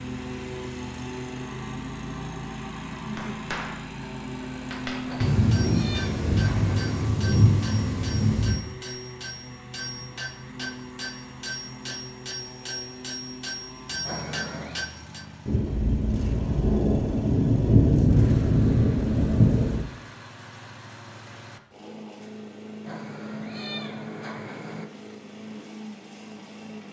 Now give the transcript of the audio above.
(no speech)